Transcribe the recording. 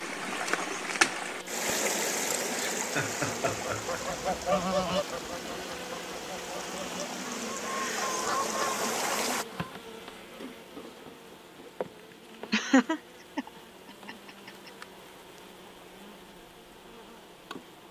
(no speech)